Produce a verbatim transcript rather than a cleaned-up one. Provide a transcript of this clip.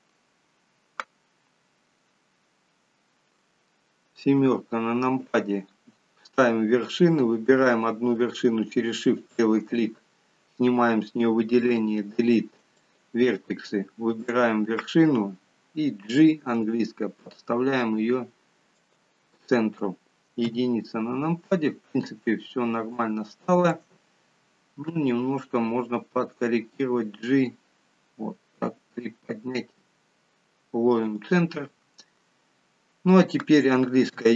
Семерка на нампаде. Ставим вершины, выбираем одну вершину через Shift, левый клик. Снимаем с нее выделение Delete, вертексы. Выбираем вершину и G английская. Подставляем ее к центру. Единица на нампаде. В принципе, все нормально стало. Ну, немножко можно подкорректировать G. Вот так приподнять. Ловим центр. Ну а теперь английская